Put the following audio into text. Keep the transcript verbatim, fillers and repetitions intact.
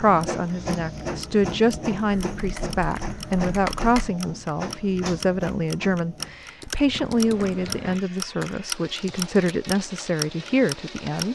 cross on his neck stood just behind the priest's back, and without crossing himself, he was evidently a German, patiently awaited the end of the service, which he considered it necessary to hear to the end,